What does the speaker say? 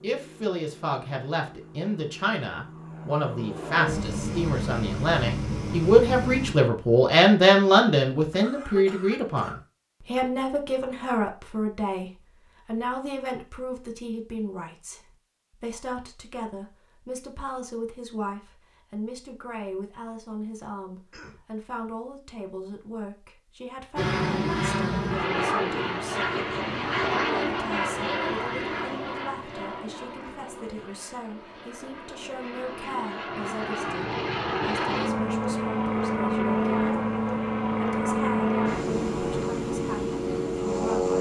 If Phileas Fogg had left in the China, one of the fastest steamers on the Atlantic, he would have reached Liverpool and then London within the period agreed upon. He had never given her up for a day, and now the event proved that he had been right. They started together, Mr. Palliser with his wife, and Mr. Gray with Alice on his arm, and found all the tables at work. She had found her master as she confessed that it was so. He seemed to show no care, as others did, as to his special scruples as usual, and his hair, which on his hand,